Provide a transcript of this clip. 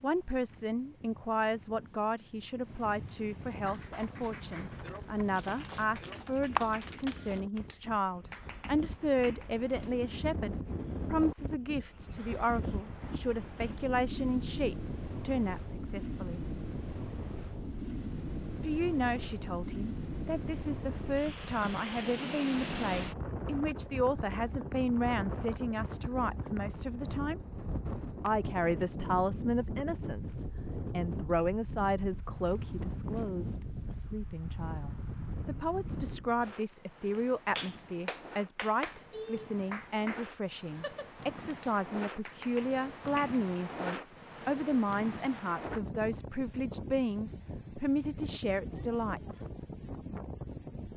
One person inquires what god he should apply to for health and fortune, another asks for advice concerning his child, and a third, evidently a shepherd, promises a gift to the oracle should a speculation in sheep turn out successfully. "Do you know," she told him, "that this is the first time I have ever been in a play in which the author hasn't been round setting us to rights most of the time?" "I carry this talisman of innocence," and throwing aside his cloak he disclosed a sleeping child. The poets described this ethereal atmosphere as bright, glistening, and refreshing, exercising a peculiar, gladdening influence over the minds and hearts of those privileged beings permitted to share its delights.